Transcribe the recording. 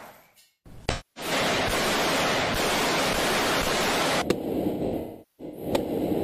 (no speech)